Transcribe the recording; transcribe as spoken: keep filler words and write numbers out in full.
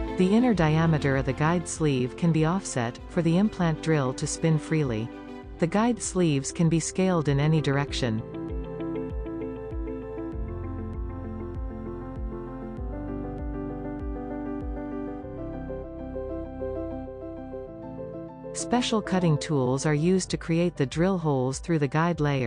The inner diameter of the guide sleeve can be offset, for the implant drill to spin freely. The guide sleeves can be scaled in any direction. Special cutting tools are used to create the drill holes through the guide layer.